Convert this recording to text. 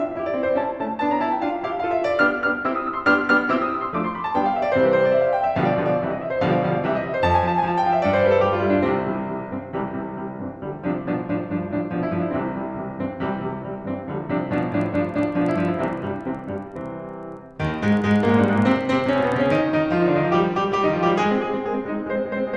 (no speech)